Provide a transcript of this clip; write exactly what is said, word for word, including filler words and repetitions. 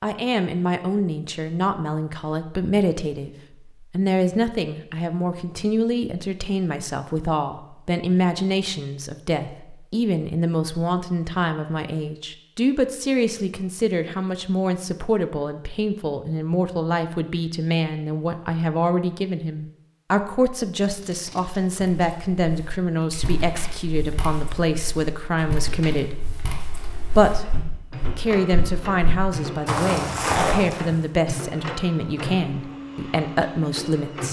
I am in my own nature not melancholic but meditative, and there is nothing I have more continually entertained myself withal than imaginations of death, even in the most wanton time of my age. Do but seriously consider how much more insupportable and painful an immortal life would be to man than what I have already given him. Our courts of justice often send back condemned criminals to be executed upon the place where the crime was committed, but carry them to fine houses by the way, prepare for them the best entertainment you can, and utmost limits.